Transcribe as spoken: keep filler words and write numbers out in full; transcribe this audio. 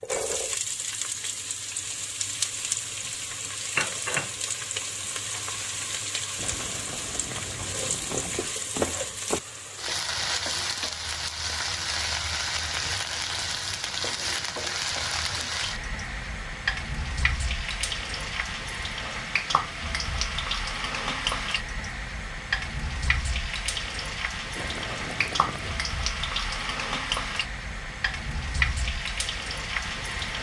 (no speech)